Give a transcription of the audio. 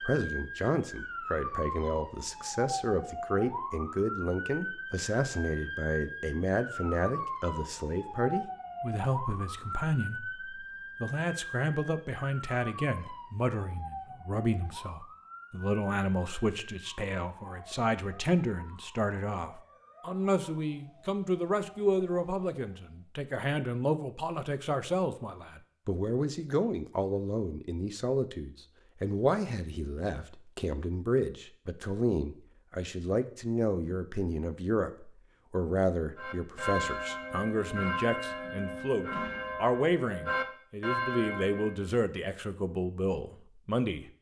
"President Johnson," cried Paganel, "the successor of the great and good Lincoln, assassinated by a mad fanatic of the slave party?" With the help of his companion, the lad scrambled up behind Tad again, muttering and rubbing himself. The little animal switched its tail, for its sides were tender, and started off. "Unless we come to the rescue of the Republicans and take a hand in local politics ourselves, my lad." But where was he going all alone in these solitudes? And why had he left Camden Bridge? But Toline, I should like to know your opinion of Europe, or rather, your professors. Congressman Jex and Float are wavering. It is believed they will desert the execrable bill Monday.